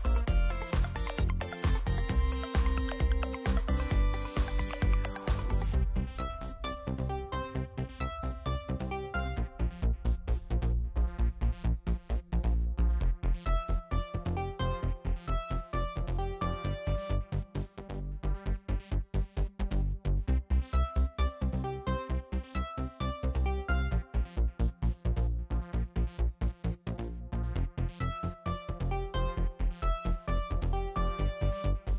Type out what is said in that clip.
(no speech)